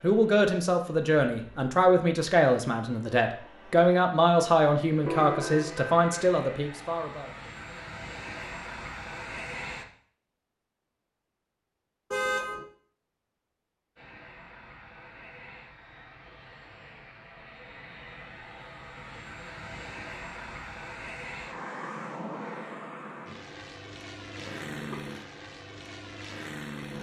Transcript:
Who will gird himself for the journey, and try with me to scale this mountain of the dead, going up miles high on human carcasses to find still other peaks far above?